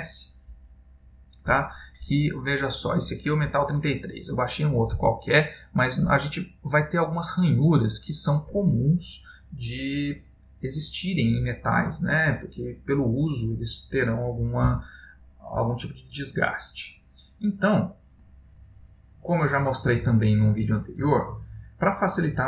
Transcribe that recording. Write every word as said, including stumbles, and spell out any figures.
Tá? Que, veja só, esse aqui é o metal trinta e três. Eu baixei um outro qualquer, mas a gente vai ter algumas ranhuras que são comuns de existirem em metais, né? Porque pelo uso eles terão alguma, algum tipo de desgaste. Então, como eu já mostrei também num vídeo anterior, para facilitar